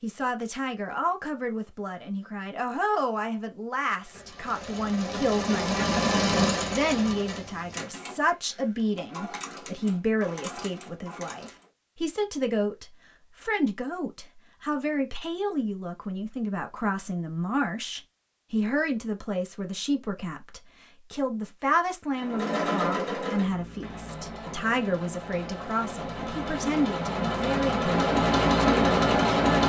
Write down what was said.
He saw the tiger all covered with blood, and he cried, "Oh, I have at last caught the one who killed my master." Then he gave the tiger such a beating that he barely escaped with his life. He said to the goat, "Friend Goat, how very pale you look when you think about crossing the marsh." He hurried to the place where the sheep were kept, killed the fattest lamb of the flock, and had a feast. The tiger was afraid to cross it, but he pretended to be very angry.